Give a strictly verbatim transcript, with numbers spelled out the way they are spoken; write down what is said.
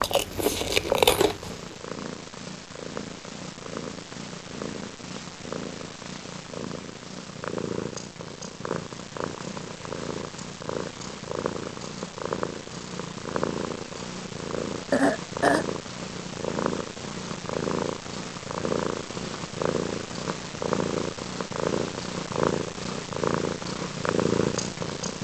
(no speech)